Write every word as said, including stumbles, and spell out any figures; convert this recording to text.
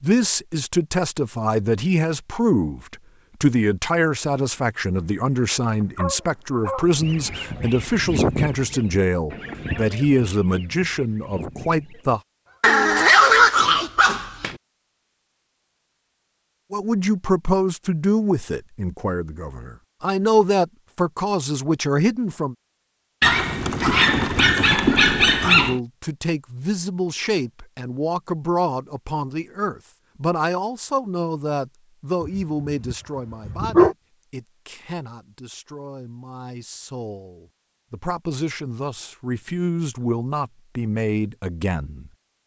This is to testify that he has proved, to the entire satisfaction of the undersigned Inspector of Prisons and officials of Canterstone Jail, that he is a magician of quite the... "What would you propose to do with it?" inquired the governor. "I know that, for causes which are hidden from evil, to take visible shape and walk abroad upon the earth. But I also know that, though evil may destroy my body, it cannot destroy my soul. The proposition thus refused will not be made again."